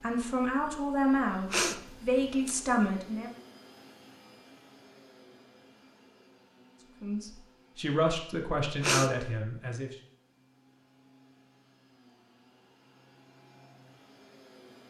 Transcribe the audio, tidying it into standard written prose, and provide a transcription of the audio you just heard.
and from out all their mouths vaguely stammered She rushed the question out at him as if